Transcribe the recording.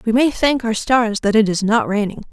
We may thank our stars that it is not raining.